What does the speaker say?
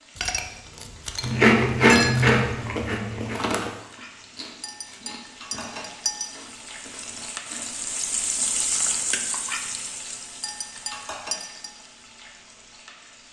(no speech)